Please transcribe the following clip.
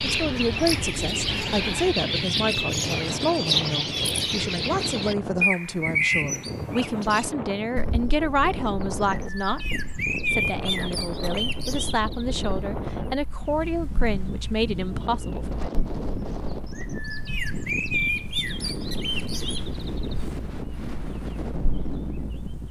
It's going to be a great success. I can say that because my part is only a small one, you know. We shall make lots of money for the home too, I'm sure. We can buy some dinner and get a ride home as like as not, said that amiable Billy, with a slap on the shoulder and a cordial grin which made it impossible for him.